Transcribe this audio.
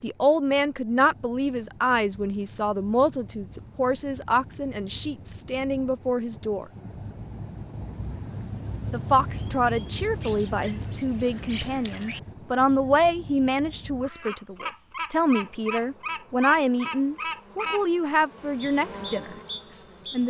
The old man could not believe his eyes when he saw the multitudes of horses, oxen, and sheep standing before his door. The Fox trotted cheerfully by his two big companions, but on the way he managed to whisper to the Wolf, "Tell me, Peter, when I am eaten, what will you have for your next dinner?" And